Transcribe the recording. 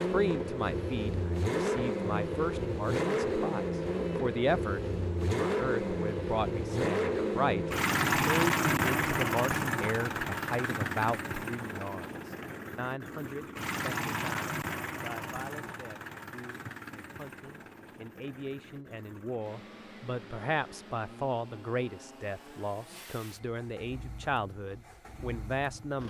Springing to my feet, I received my first partial surprise, for the effort, which on Earth would have brought me standing upright, carried me into the Martian air at a height of about 3 yards, 970 miles, by a violent death due in hunting, in aviation, and in war. But perhaps by far the greatest death loss comes during the age of childhood, when vast numbers